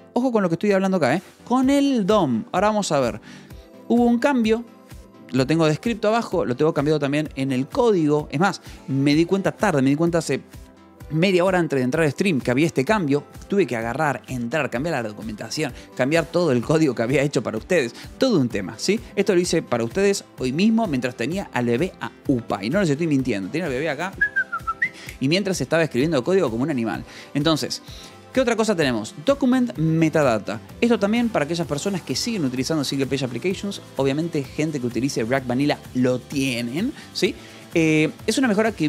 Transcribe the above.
Ojo con lo que estoy hablando acá, ¿eh? Con el DOM. Ahora vamos a ver. Hubo un cambio. Lo tengo descrito abajo. Lo tengo cambiado también en el código. Es más, me di cuenta tarde. Me di cuenta hace media hora antes de entrar al stream que había este cambio. Tuve que agarrar, entrar, cambiar la documentación, cambiar todo el código que había hecho para ustedes. Todo un tema, ¿sí? Esto lo hice para ustedes hoy mismo mientras tenía al bebé a UPA. Y no les estoy mintiendo. Tenía al bebé acá y mientras estaba escribiendo el código como un animal. Entonces, ¿qué otra cosa tenemos? Document Metadata. Esto también para aquellas personas que siguen utilizando Single Page Applications. Obviamente gente que utilice React Vanilla lo tienen, ¿sí? Es una mejora que